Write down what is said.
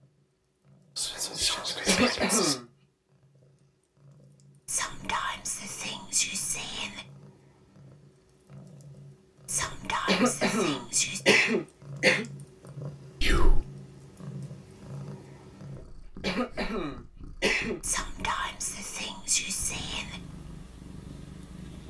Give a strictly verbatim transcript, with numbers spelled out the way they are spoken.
Sometimes the things you see in the... Sometimes the things you see... You. Sometimes the things you see in the...